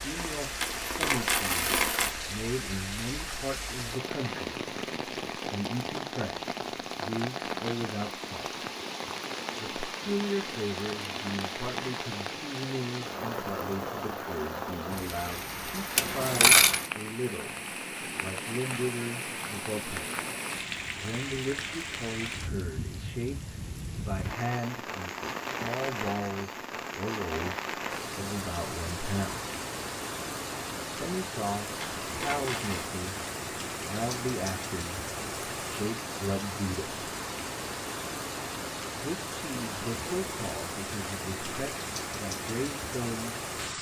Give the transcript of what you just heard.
female summer made in many parts of the country and eaten fresh, with or without salt. The peculiar flavor is due partly to the seasonings and partly to the birds being allowed to fry a little, like limburger or bell pepper. Then the richly colored curd is shaped by hand into small balls or rolls of about 1 pound. Semi-soft, cow's milky, mildly acid, baked blood gouda. This cheese was so called because it was stretched like gravestone